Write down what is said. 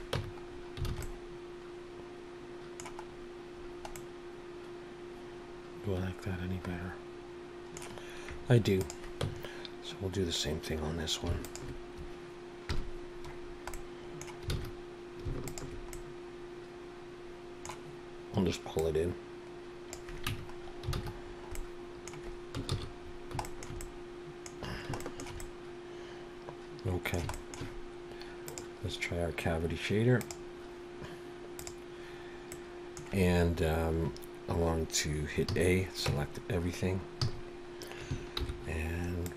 Do I like that any better? I do. So we'll do the same thing on this one. I'll just pull it in. Okay. Let's try our cavity shader. And I want to hit A, select everything, and